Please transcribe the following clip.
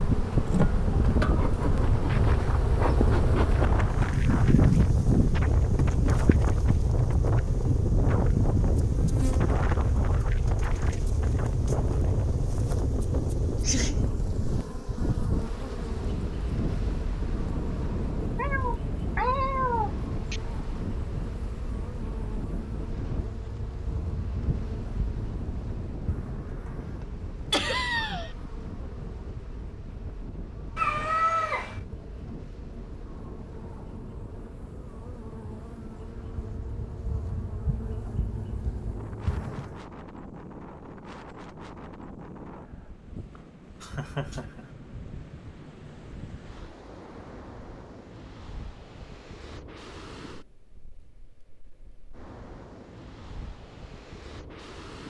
(no speech)